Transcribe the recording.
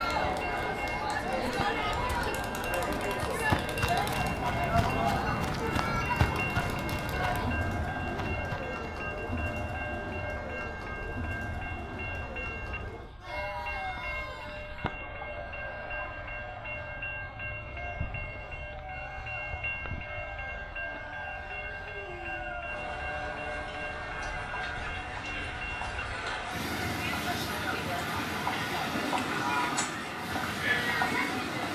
(no speech)